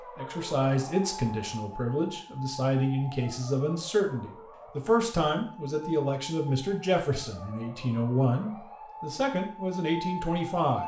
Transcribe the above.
exercised its conditional privilege of deciding in cases of uncertainty. The first time was at the election of Mr. Jefferson in 1801. The second was in 1825.